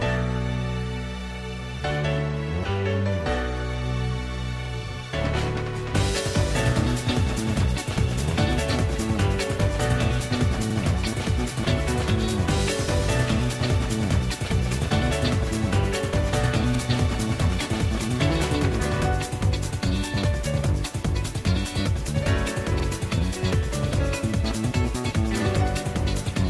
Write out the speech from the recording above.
(no speech)